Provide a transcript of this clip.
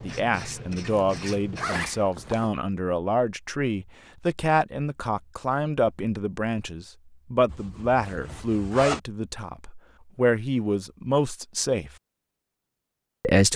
The ass and the dog laid themselves down under a large tree. The cat and the cock climbed up into the branches, but the latter flew right to the top, where he was most safe. As